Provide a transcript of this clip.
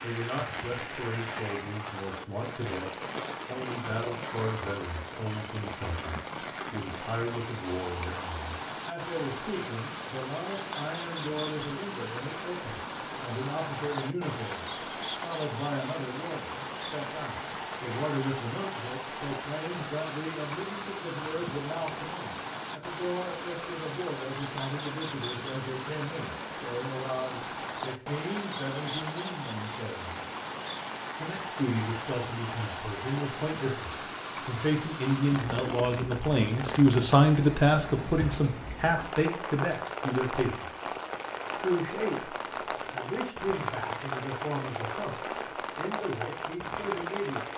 Maybe not West Korean soldiers who are smart today, only battle-scarred veterans torn from the country through the tireless war of their arms. As they were speaking, the long iron door was a window and it opened, and an officer in uniform, followed by another warder, stepped out. The warder with the notebook proclaimed that the emergency visitors were now coming. At the door, lifted a boarder who counted the visitors as they came in, showing around 15, 17 men, he said. The next duty which fell to Lieutenant Pershing was quite different. From facing Indians and outlaws in the plains, he was assigned to the task of putting some half-baked Quebec through their table. Touché. Now this brings back into the form of the front. In the which he stood immediately.